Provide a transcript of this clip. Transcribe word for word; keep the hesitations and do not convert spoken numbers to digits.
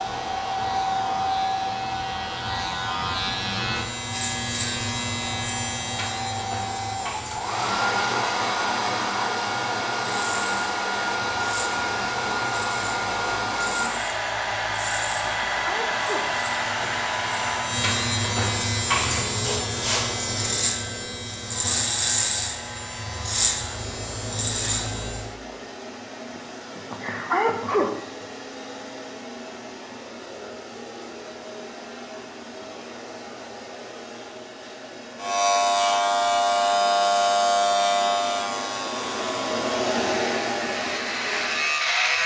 (no speech)